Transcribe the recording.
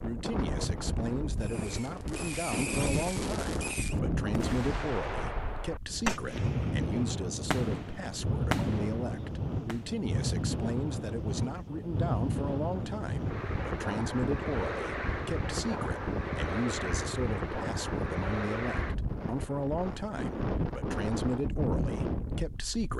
Rutinius explains that it was not written down for a long time, but transmitted orally, kept secret, and used as a sort of password among the elect. Rutinius explains that it was not written down for a long time, but transmitted orally, kept secret, and used as a sort of password among the elect. For a long time, but transmitted orally, kept secret.